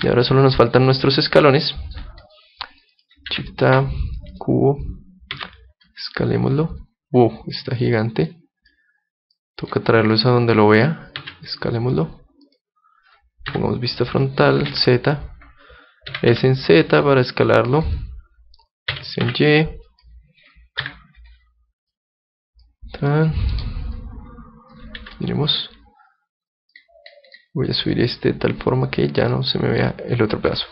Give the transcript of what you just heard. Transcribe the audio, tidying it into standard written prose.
Y ahora solo nos faltan nuestros escalones. Shift A, cubo, escalémoslo. Está gigante. Toca traerlos a donde lo vea. Escalémoslo. Pongamos vista frontal, Z. Es en Z para escalarlo. Es en Y. Miremos. Voy a subir este de tal forma que ya no se me vea el otro pedazo.